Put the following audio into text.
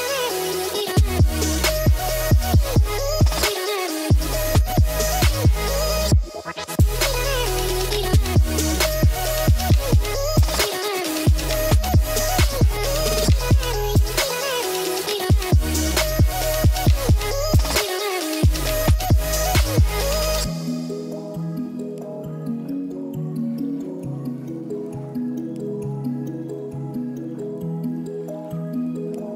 (no speech)